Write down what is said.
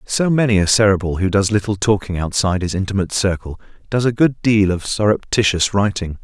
So many a cerebral who does little talking outside his intimate circle does a good deal of surreptitious writing.